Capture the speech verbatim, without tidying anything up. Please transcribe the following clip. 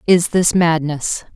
Is this madness?